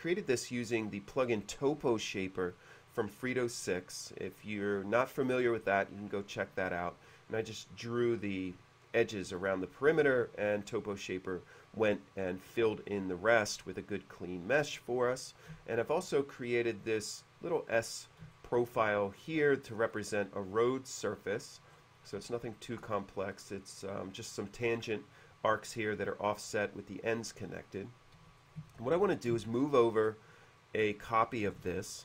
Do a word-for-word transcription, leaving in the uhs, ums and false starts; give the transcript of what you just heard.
created this using the plugin Topo Shaper from Frito six. If you're not familiar with that, you can go check that out. And I just drew the edges around the perimeter, and Topo Shaper went and filled in the rest with a good clean mesh for us. And I've also created this little S profile here to represent a road surface. So it's nothing too complex. It's um, just some tangent arcs here that are offset with the ends connected. And what I want to do is move over a copy of this